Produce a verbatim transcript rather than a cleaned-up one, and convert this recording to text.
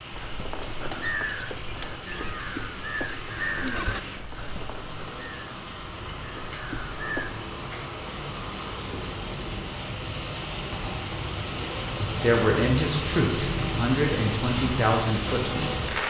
There were in his troops a hundred and twenty thousand footmen.